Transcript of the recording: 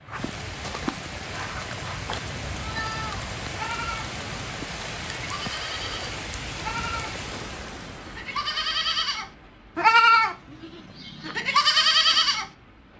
(no speech)